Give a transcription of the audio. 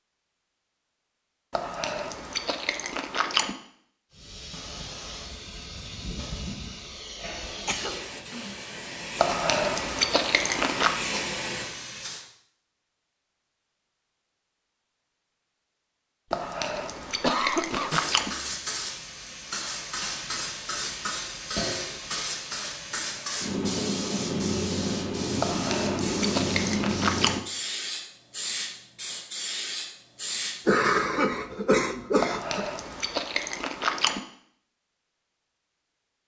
(no speech)